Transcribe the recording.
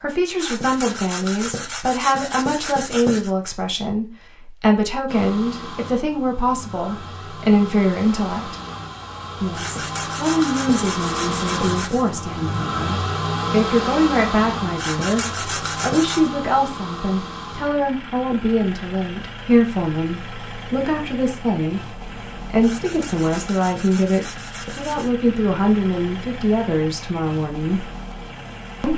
Her features resembled Fanny's, but had a much less amiable expression, and betokened, if the thing were possible, an inferior intellect. Yes, one loses one instead of being forced to handle her. If you're going right back, my dear, I wish you'd look Elsa up and tell her I won't be in till late. Here, Foreman, look after this thing, and stick it somewhere so that I can get it without looking through 150 others tomorrow morning.